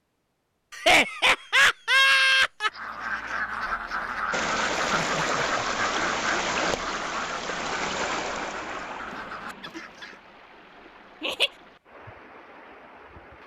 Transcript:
(no speech)